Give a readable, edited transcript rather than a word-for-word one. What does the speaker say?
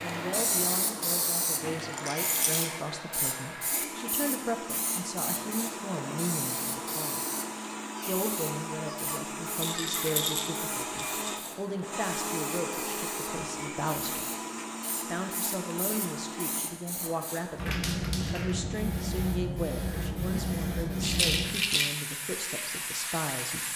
and well beyond the horizontal rays of light spraying across the pavement, she turned abruptly and saw a human form leaning over the car. The old woman went up the rough and clumsy stairs with difficulty, holding fast to a rope which took the place of a baluster. Found herself alone in the street, she began to walk rapidly, but her strength soon gave way, and she once more heard the sleigh creaking under the footsteps of the spies who